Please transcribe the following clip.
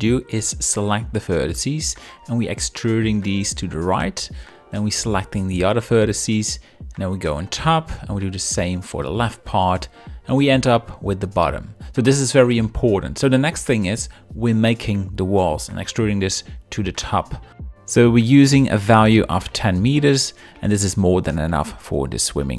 do is select the vertices, and we're extruding these to the right. Then we're selecting the other vertices, and then we go on top, and we do the same for the left part, and we end up with the bottom. So this is very important. So the next thing is we're making the walls and extruding this to the top. So we're using a value of 10 meters, and this is more than enough for the swimming